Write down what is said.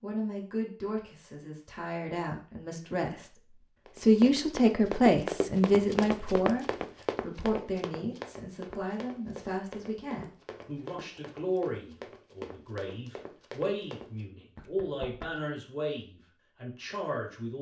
One of my good Dorcases is tired out and must rest. So you shall take her place and visit my poor, report their needs, and supply them as fast as we can. Who rush to glory or the grave, wave, Munich, all thy banners wave, and charge with